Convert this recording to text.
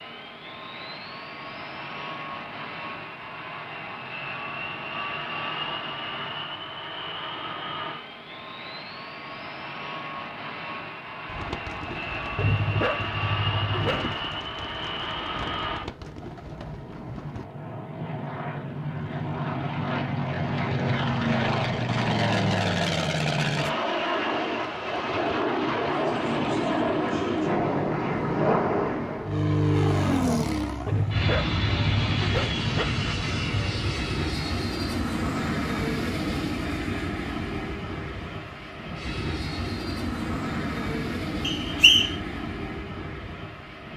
(no speech)